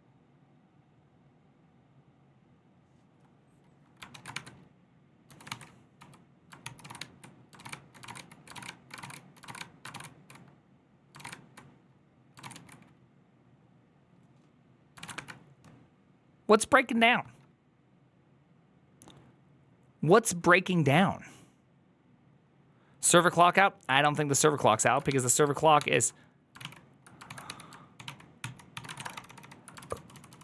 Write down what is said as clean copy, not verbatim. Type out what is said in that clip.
What's breaking down? What's breaking down? Server clock out? I don't think the server clock's out because the server clock is...